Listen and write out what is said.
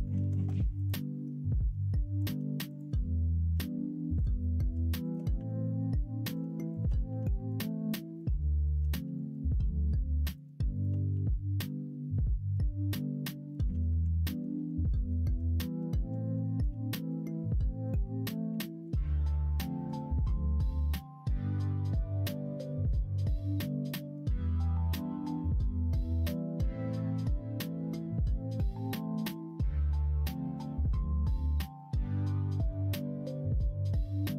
(no speech)